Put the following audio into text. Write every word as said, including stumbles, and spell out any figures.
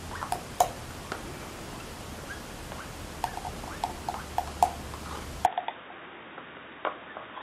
(no speech)